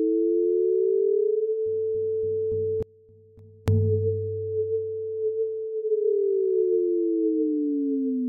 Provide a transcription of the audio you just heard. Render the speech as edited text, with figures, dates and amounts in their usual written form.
(no speech)